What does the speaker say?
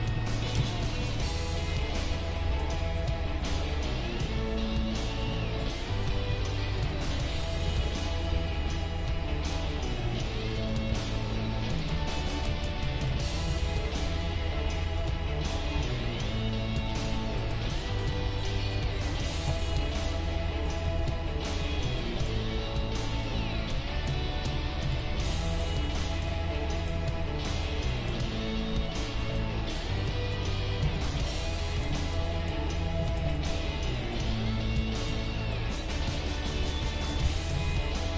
(no speech)